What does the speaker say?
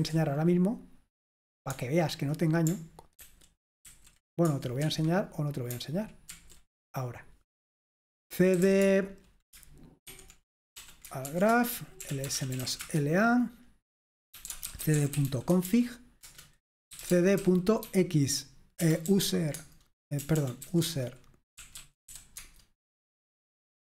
enseñar ahora mismo para que veas que no te engaño. Bueno, te lo voy a enseñar o no te lo voy a enseñar. Ahora. cd al graph ls-la cd.config cd.x user